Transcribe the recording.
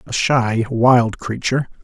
a shy, wild creature.